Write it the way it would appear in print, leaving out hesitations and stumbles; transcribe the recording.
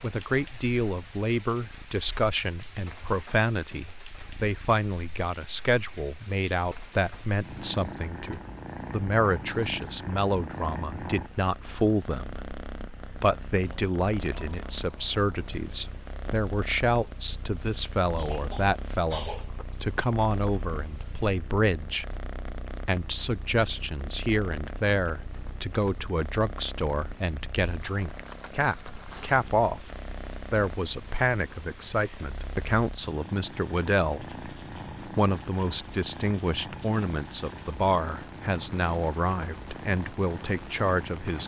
With a great deal of labor, discussion, and profanity, they finally got a schedule made out that meant something to them. The meretricious melodrama did not fool them, but they delighted in its absurdities. There were shouts to this fellow or that fellow to come on over and play bridge, and suggestions here and there to go to a drugstore and get a drink. Cap off. There was a panic of excitement. The counsel of Mr. Waddell, one of the most distinguished ornaments of the bar, has now arrived, and will take charge of his